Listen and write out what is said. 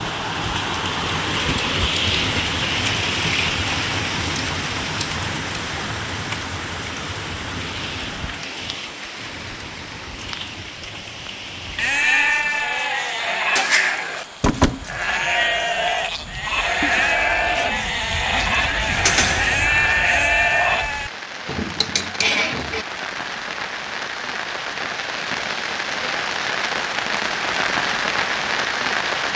(no speech)